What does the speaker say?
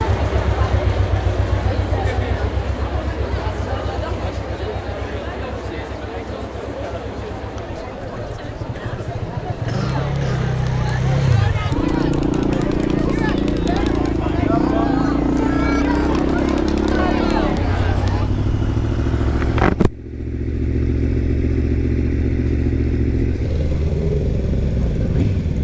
(no speech)